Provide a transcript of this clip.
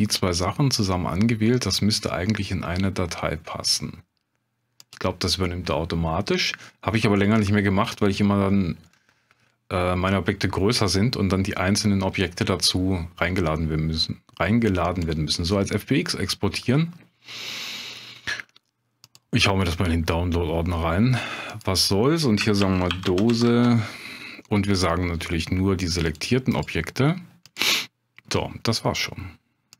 die zwei Sachen zusammen angewählt. Das müsste eigentlich in eine Datei passen. Ich glaube, das übernimmt er automatisch. Habe ich aber länger nicht mehr gemacht, weil ich immer dann meine Objekte größer sind und dann die einzelnen Objekte dazu reingeladen werden müssen. So als FBX exportieren. Ich hau mir das mal in den Download-Ordner rein. Was soll's? Und hier sagen wir Dose. Und wir sagen natürlich nur die selektierten Objekte. So, das war's schon.